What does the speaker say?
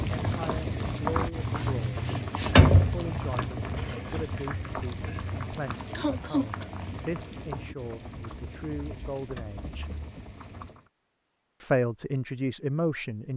This, in short, was the true golden age. Failed to introduce emotion